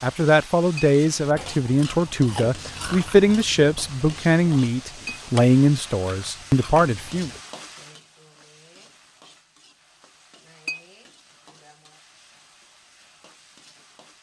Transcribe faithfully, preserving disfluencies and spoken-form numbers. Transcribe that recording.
After that followed days of activity in Tortuga, refitting the ships, boucanning meat, laying in stores, and departed fuming.